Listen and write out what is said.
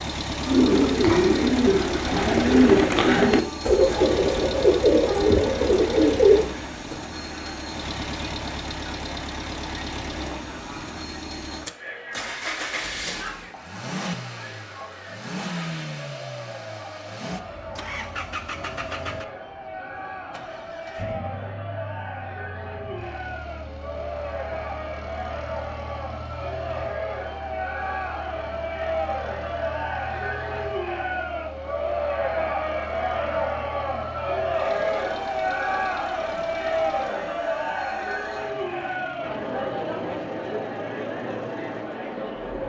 (no speech)